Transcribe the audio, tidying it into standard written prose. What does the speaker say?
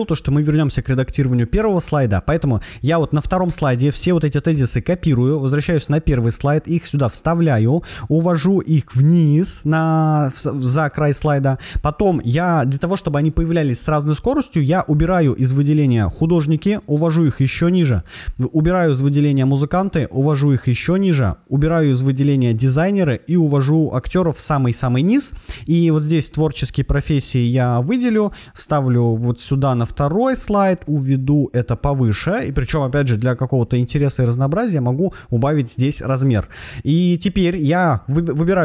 то, что мы вернемся к редактированию первого слайда, поэтому я вот на втором слайде все вот эти тезисы копирую, возвращаюсь на первый слайд, их сюда вставляю, увожу их вниз за край слайда, потом я, для того, чтобы они появлялись с разной скоростью, я убираю из выделения художники, увожу их еще ниже, убираю из выделения музыканты, увожу их еще ниже, убираю из выделения дизайнеры и увожу актеров в самый-самый низ, и вот здесь творческие профессии я выделю, вставлю вот сюда на второй слайд, уведу это повыше, и причем, опять же, для какого-то интереса и разнообразия могу убавить здесь размер. И теперь я выбираю